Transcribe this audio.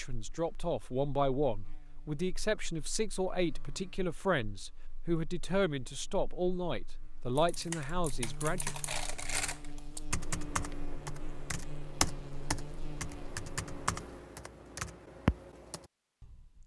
patrons dropped off one by one, with the exception of 6 or 8 particular friends who had determined to stop all night. The lights in the houses gradually...